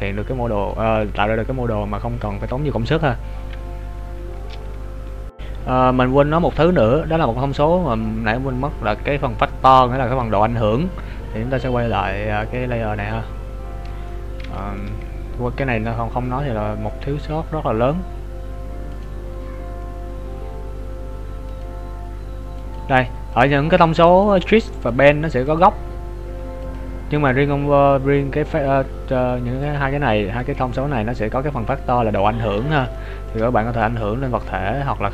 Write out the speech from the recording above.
hiện được cái mô đồ, tạo ra được cái mô đồ mà không cần phải tốn nhiều công sức ha. Mình quên nói một thứ nữa, đó là một thông số mà nãy mình mất là cái phần factor, nghĩa là cái phần độ ảnh hưởng. Thì chúng ta sẽ quay lại cái layer này ha. Cái này nó không nói thì là một thiếu sót rất là lớn. Đây, ở những cái thông số twist và bend nó sẽ có góc, nhưng mà riêng cái những hai cái thông số này nó sẽ có cái phần factor là độ ảnh hưởng ha. Thì các bạn có thể ảnh hưởng lên vật thể hoặc là